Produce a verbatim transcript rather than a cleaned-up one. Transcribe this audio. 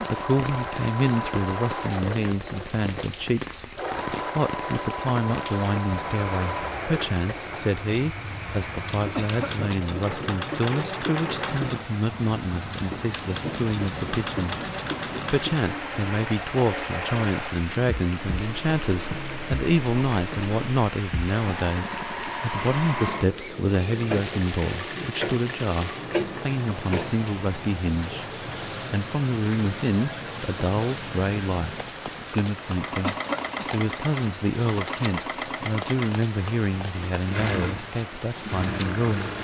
The cool wind came in through the rustling leaves and fanned their cheeks. What, you could climb up the winding stairway. Perchance, said he, as the five lads lay in the rustling stillness through which sounded the monotonous and ceaseless cooing of the pigeons. Perchance there may be dwarfs and giants and dragons and enchanters and evil knights and what not even nowadays. At the bottom of the steps was a heavy oaken door, which stood ajar, hanging upon a single rusty hinge, and from the room within a dull grey light glimmered faintly. It was cousins of the Earl of Kent, and I do remember hearing that he had a narrow escape that time from ruin.